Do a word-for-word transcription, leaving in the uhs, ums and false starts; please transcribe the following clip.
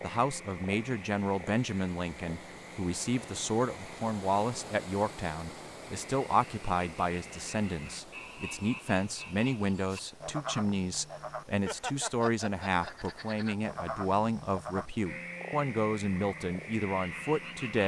the house of Major General Benjamin Lincoln, who received the sword of Cornwallis at Yorktown, is still occupied by his descendants. Its neat fence, many windows, two chimneys, and its two stories and a half proclaiming it a dwelling of repute. One goes in Milton either on foot to Dead